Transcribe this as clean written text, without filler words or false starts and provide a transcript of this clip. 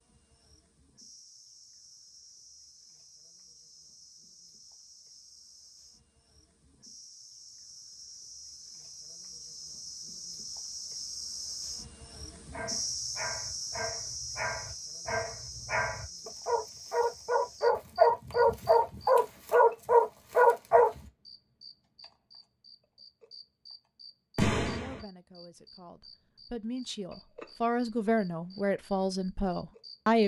Is it called, but Minchio, far as Governo, where it falls in Po.